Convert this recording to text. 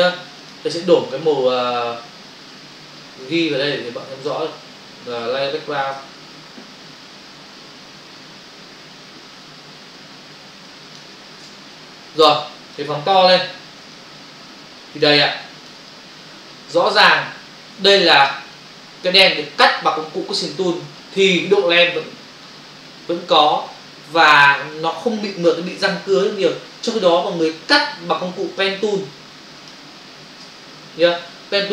Tôi sẽ đổ cái màu ghi vào đây để bạn xem rõ là layer background. Rồi, thì phóng to lên. Thì đây ạ. Rõ ràng đây là cái đen được cắt bằng công cụ Cushion Tool thì độ len vẫn có và nó không bị mượt, bị răng cưa rất nhiều. Trong khi đó mọi người cắt bằng công cụ Pen Tool.